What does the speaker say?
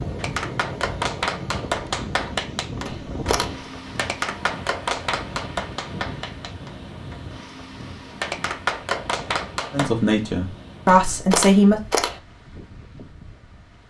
Sense of nature. Ras and Sehima.